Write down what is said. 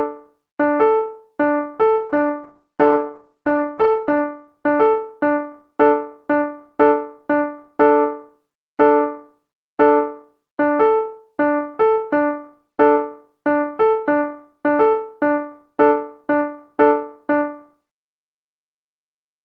(no speech)